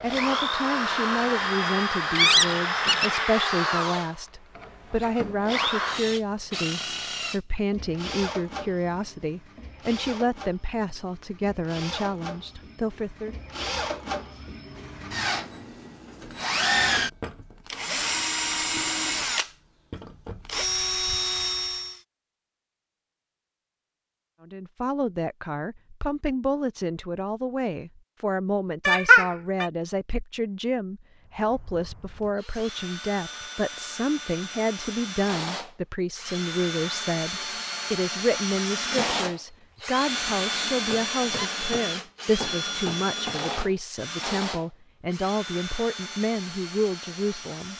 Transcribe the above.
At another time she might have resented these words, especially the last, but I had roused her curiosity, her panting, eager curiosity, and she let them pass altogether unchallenged, though for and followed that car, pumping bullets into it all the way. For a moment I saw red as I pictured Jim, helpless before approaching death. But something had to be done, the priests and rulers said. It is written in the scriptures, God's house shall be a house of prayer. This was too much for the priests of the temple and all the important men who ruled Jerusalem.